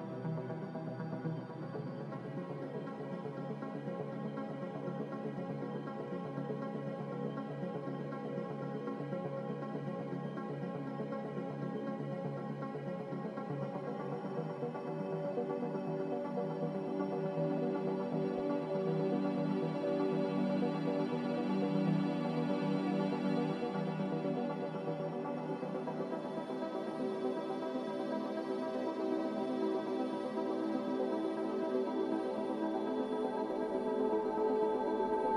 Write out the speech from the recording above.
(no speech)